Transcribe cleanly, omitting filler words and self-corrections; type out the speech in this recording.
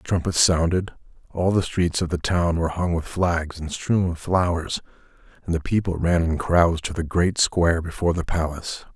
Trumpets sounded. All the streets of the town were hung with flags and strewn with flowers, and the people ran in crowds to the great square before the palace.